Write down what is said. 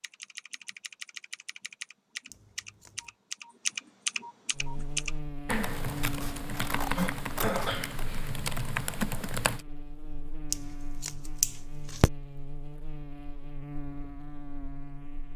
(no speech)